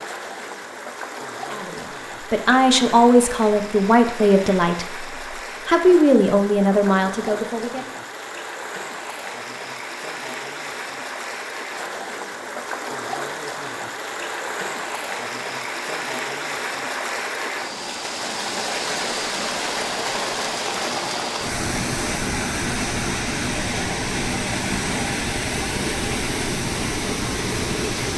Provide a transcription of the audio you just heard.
But I shall always call it the White Way of Delight. Have we really only another mile to go before we get there?